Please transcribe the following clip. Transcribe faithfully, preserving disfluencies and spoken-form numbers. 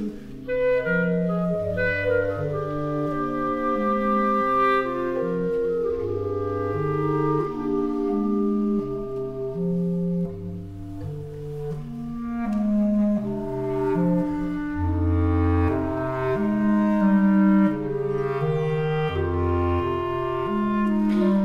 (no speech)